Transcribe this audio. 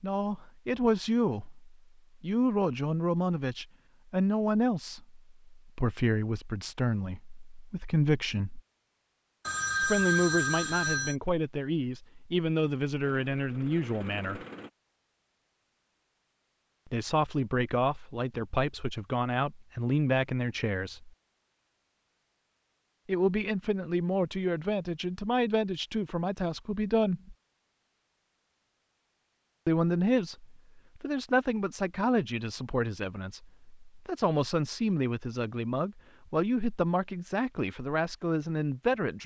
No, it was you. You, Rodyon Romanovitch, and no one else," Porfiry whispered sternly, with conviction. Friendly movers might not have been quite at their ease, even though the visitor had entered in the usual manner. They softly break off, light their pipes which have gone out, and lean back in their chairs. "It will be infinitely more to your advantage, and to my advantage too, for my task will be done." "One than his, for there's nothing but psychology to support his evidence. That's almost unseemly with his ugly mug, while you hit the mark exactly, for the rascal is an inveterate